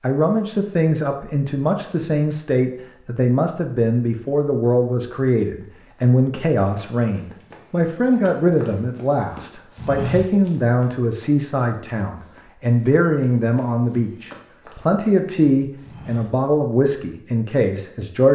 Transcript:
I rummaged the things up into much the same state that they must have been before the world was created, and when chaos reigned. My friend got rid of them at last by taking them down to a seaside town and burying them on the beach. Plenty of tea and a bottle of whiskey in case, as George